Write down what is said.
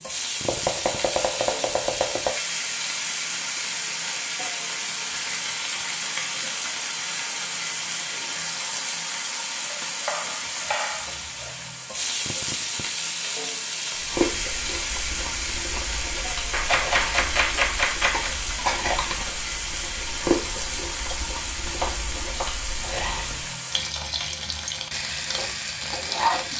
(no speech)